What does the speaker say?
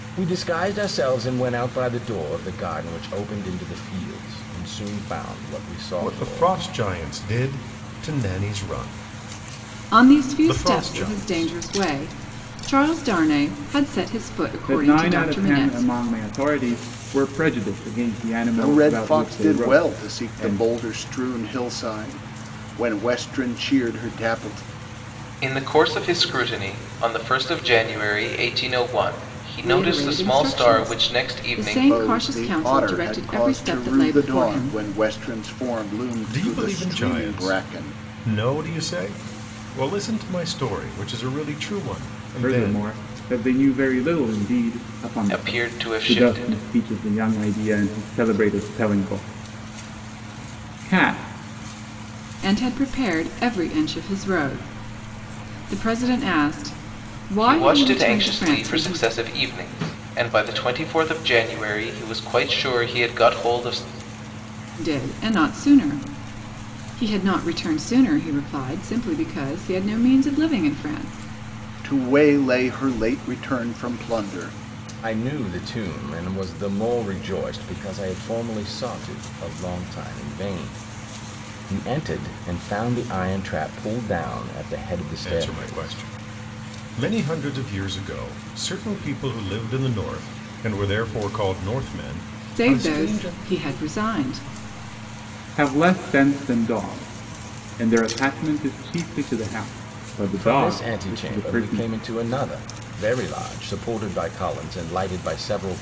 We disguised ourselves and went out by the door of the garden which opened into the fields, and soon found what we saw. What the Frost Giants did to Nanny's Run. On these few steps of his dangerous way, Charles Darnay had set his foot according to Dr. Manette. 9 out of 10 among my authorities were prejudiced against the animals. The Red Fox did well to seek the boulder-strewn hillside when Western cheered her dappled. In the course of his scrutiny, on the 1st of January, 1801, he noticed a small star which next evening... The same cautious counsel directed every step that lay before him. When Western's form loomed through the streaming bracken. No, do you say? Well, listen to my story, which is a really true one. And furthermore, that they knew very little indeed upon the appeared to have shifted. The speech of the young idea and his celebrated spelling book. Cat. And had prepared every inch of his road. The president asked, why he watched it anxiously for successive evenings, and by the 24th of January he was quite sure he had got hold of... Did, and not sooner. He had not returned sooner, he replied, simply because he had no means of living in France. To waylay her late return from plunder. I knew the tune, and was the more rejoiced because I had formerly sought it a long time in vain. We entered and found the iron trap pulled down at the head of the stairs. Answer my question. Many hundreds of years ago, certain people who lived in the north, and were therefore called Northmen, save those he had resigned, have less sense than dogs, and their attachment is chiefly to the house. But the dog, from this antechamber we came into another, very large, supported by columns and lighted by several